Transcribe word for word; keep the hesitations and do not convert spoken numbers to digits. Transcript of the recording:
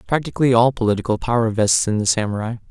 Practically all political power vests in the samurai.